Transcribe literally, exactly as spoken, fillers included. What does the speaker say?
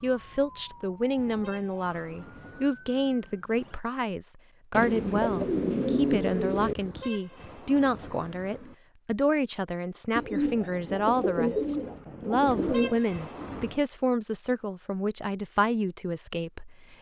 You have filched the winning number in the lottery. You have gained the great prize. Guard it well. Keep it under lock and key. Do not squander it. Adore each other and snap your fingers at all the rest. Love women. The kiss forms the circle from which I defy you to escape.